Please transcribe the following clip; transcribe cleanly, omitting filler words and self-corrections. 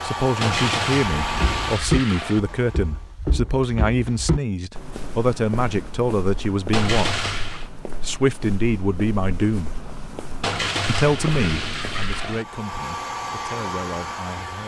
supposing she should hear me, or see me through the curtain, supposing I even sneezed, or that her magic told her that she was being watched. Swift indeed would be my doom. Tell to me, and this great company, the tale whereof I have heard.